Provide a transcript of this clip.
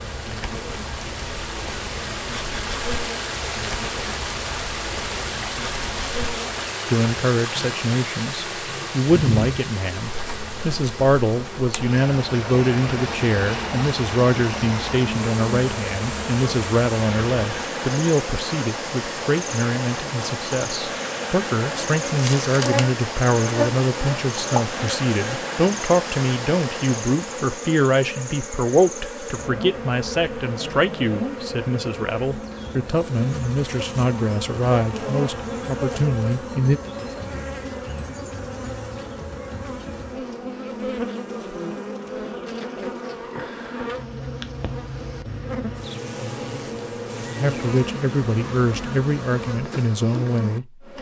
To encourage such notions. You wouldn't like it, ma'am. Mrs. Bartle was unanimously voted into the chair, and Mrs. Rogers being stationed on her right hand, and Mrs. Rattle on her left, the meal proceeded with great merriment and success. Parker, strengthening his argumentative powers with another pinch of snuff, proceeded. "Don't talk to me, don't, you brute, for fear I should be provoked to forget my sect and strike you," said Mrs. Rattle. Mr. Tupman and Mr. Snodgrass arrived most opportunely in the after which everybody urged every argument in his own way.